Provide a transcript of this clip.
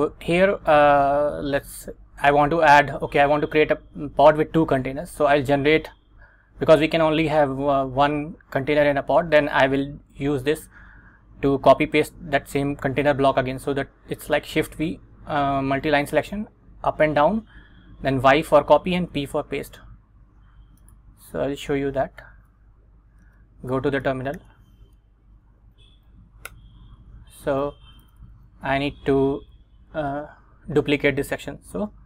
here I want to create a pod with 2 containers. So I'll generate, because we can only have 1 container in a pod, then I will use this to copy paste that same container block again, so that it's like Shift V, multi-line selection, up and down, then Y for copy and P for paste. So I'll show you that. Go to the terminal. So I need to duplicate this section. So